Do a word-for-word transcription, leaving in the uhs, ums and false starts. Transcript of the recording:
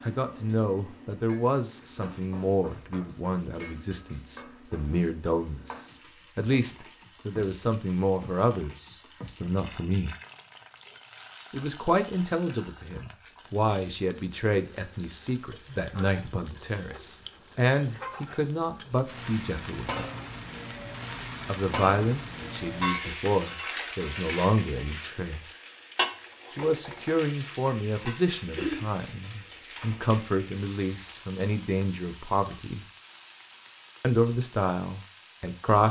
I got to know that there was something more to be won out of existence than mere dullness. At least, that there was something more for others, though not for me. It was quite intelligible to him why she had betrayed Ethne's secret that night upon the terrace, and he could not but be gentle with her. Of the violence she had used before, there was no longer any trace. She was securing for me a position of a kind, and comfort and release from any danger of poverty. And over the stile, and cross